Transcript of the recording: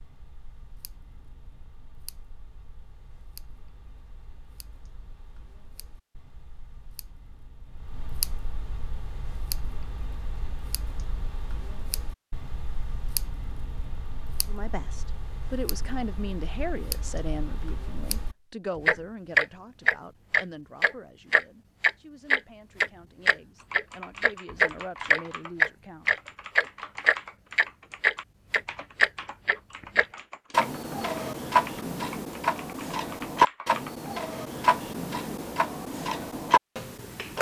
My best. But it was kind of mean to Harriet, said Anne rebukingly, to go with her and get her talked about, and then drop her as you did. She was in the pantry counting eggs, and Octavia's interruption made her lose her count.